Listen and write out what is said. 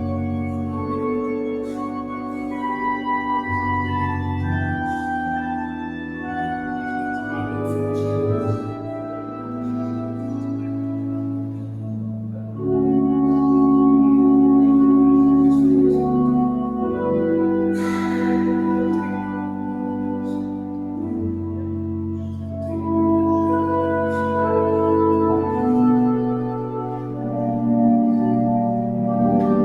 (no speech)